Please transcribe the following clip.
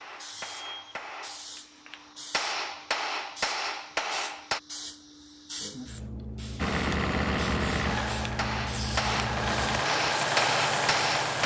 (no speech)